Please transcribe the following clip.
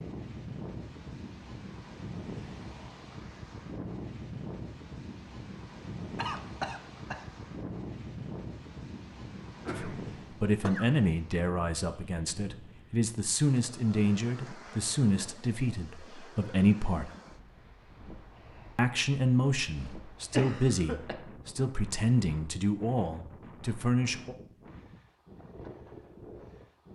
But if an enemy dare rise up against it, it is the soonest endangered, the soonest defeated of any part. Action and motion, still busy, still pretending to do all, to furnish all.